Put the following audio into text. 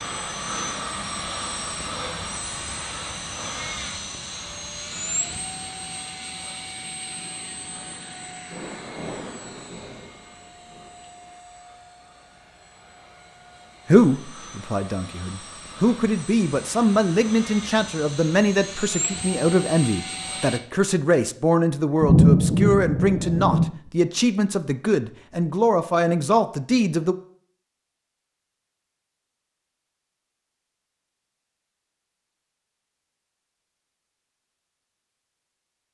Who, replied Don Quixote, who could it be but some malignant enchanter of the many that persecute me out of envy, that accursed race born into the world to obscure and bring to naught the achievements of the good, and glorify and exalt the deeds of the...